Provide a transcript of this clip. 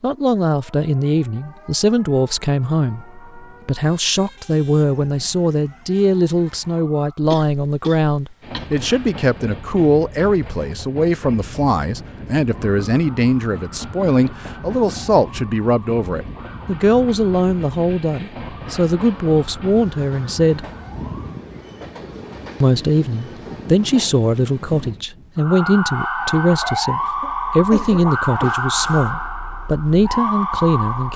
Not long after, in the evening, the 7 dwarfs came home. But how shocked they were when they saw their dear little Snow White lying on the ground. It should be kept in a cool, airy place away from the flies, and if there is any danger of it spoiling, a little salt should be rubbed over it. The girl was alone the whole day, so the good dwarfs warned her and said, almost evening. Then she saw a little cottage and went into it to rest herself. Everything in the cottage was small, but neater and cleaner than